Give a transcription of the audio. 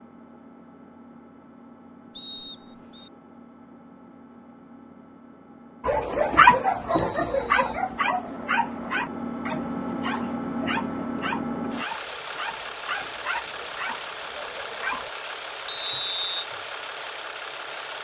(no speech)